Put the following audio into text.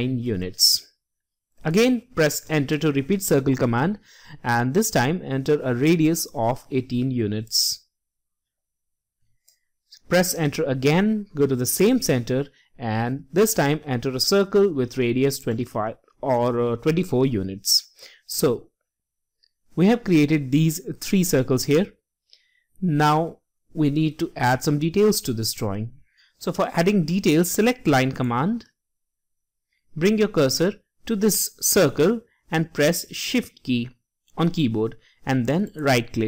units. Again press enter to repeat circle command, and this time enter a radius of 18 units. Press enter again, go to the same center, and this time enter a circle with radius 25 or 24 units. So we have created these 3 circles here. Now we need to add some details to this drawing. So for adding details, select line command, bring your cursor to this circle and press shift key on keyboard and then right click.